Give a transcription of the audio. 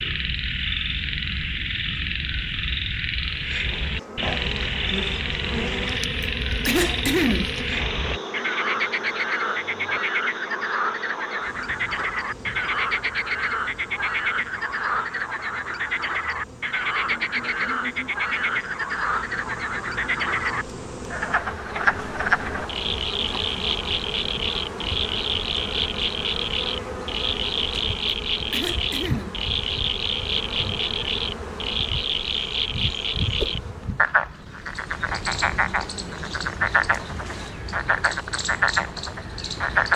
(no speech)